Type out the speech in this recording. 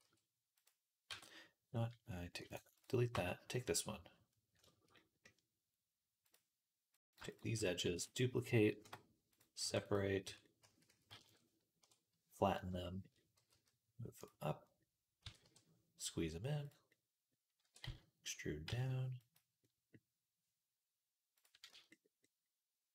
Take that. Delete that. Take this one. Take these edges, duplicate, separate, flatten them, move them up, squeeze them in, extrude down,